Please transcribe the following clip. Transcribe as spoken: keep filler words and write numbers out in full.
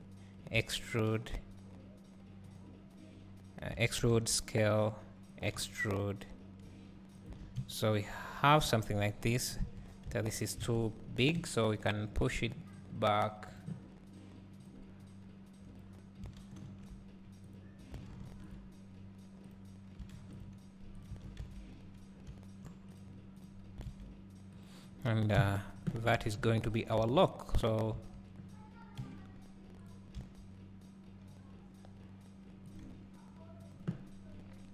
extrude, uh, extrude, scale, extrude. So we have something like this. That this is too big, so we can push it back. And uh, that is going to be our lock. So